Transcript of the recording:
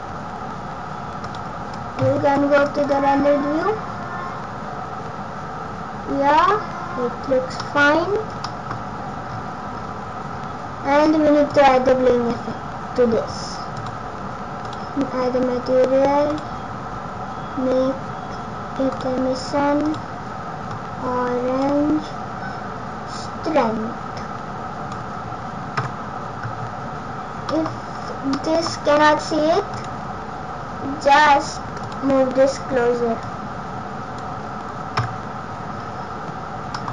We can go to the rendered view. Yeah, it looks fine. And we need to add the bling effect to this. Add the material, make it emission, orange, strength. If this cannot see it, just move this closer.